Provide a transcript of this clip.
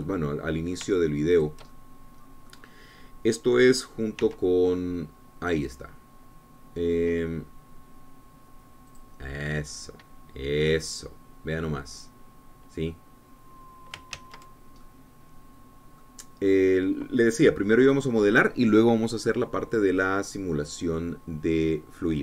bueno, al inicio del video. Esto es junto con... ahí está. Eso. Vean nomás. ¿Sí? Le decía, primero íbamos a modelar y luego vamos a hacer la parte de la simulación de fluido.